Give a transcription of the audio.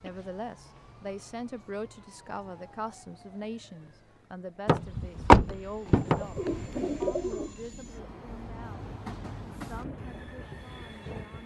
Nevertheless, they sent abroad to discover the customs of nations, and the best of this they always adopt. All was visibly thrown down. Some had pushed on beyond